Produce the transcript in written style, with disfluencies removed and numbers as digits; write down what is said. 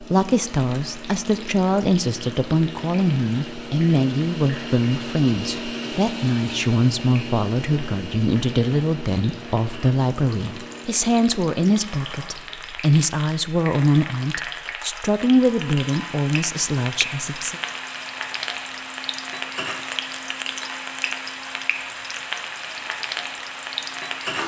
Lucky stars as the child insisted upon calling him, and Maggie were firm friends. That night she once more followed her guardian into the little den of the library. His hands were in his pocket, and his eyes were on an ant, struggling with a burden almost as large as itself.